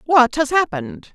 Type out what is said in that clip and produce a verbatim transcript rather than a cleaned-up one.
What has happened?